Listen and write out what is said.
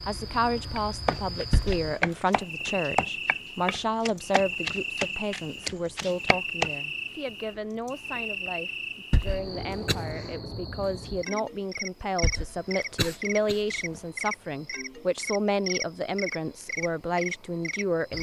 As the carriage passed the public square in front of the church, Marshal observed the groups of peasants who were still talking there. If he had given no sign of life during the Empire, it was because he had not been compelled to submit to the humiliations and suffering which so many of the immigrants were obliged to endure in